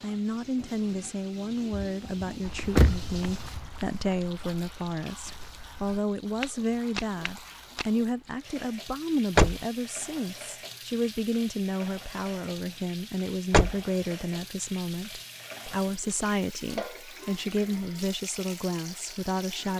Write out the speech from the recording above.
I am not intending to say one word about your treatment of me that day over in the forest, although it was very bad, and you have acted abominably ever since. She was beginning to know her power over him, and it was never greater than at this moment. Our society, and she gave him a vicious little glance, without a shadow